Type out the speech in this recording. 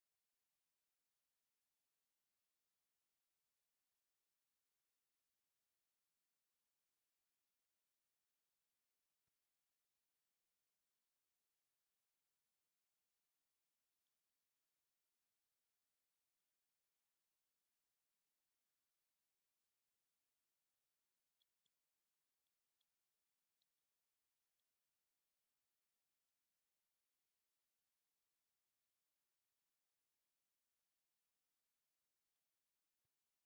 (no speech)